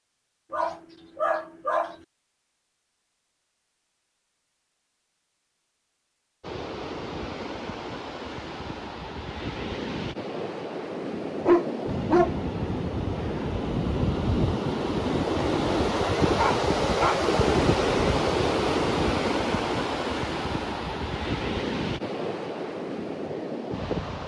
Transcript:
(no speech)